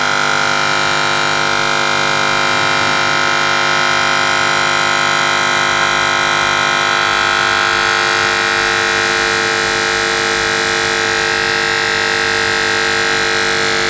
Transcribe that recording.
(no speech)